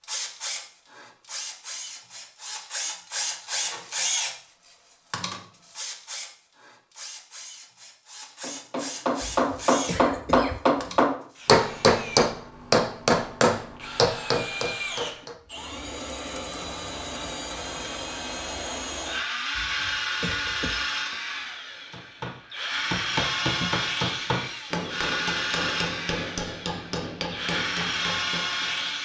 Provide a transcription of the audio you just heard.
(no speech)